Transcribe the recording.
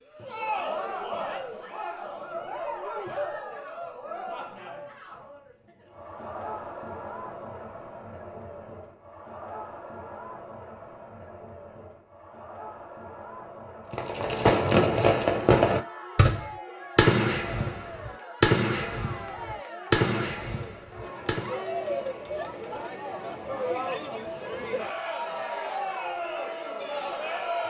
(no speech)